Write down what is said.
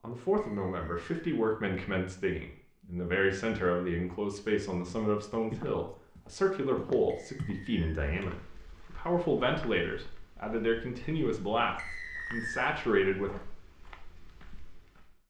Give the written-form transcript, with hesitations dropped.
On the 4th of November, 50 workmen commenced digging. In the very center of the enclosed space on the summit of Stones Hill, a circular hole 60 feet in diameter. Powerful ventilators added their continuous blast and saturated with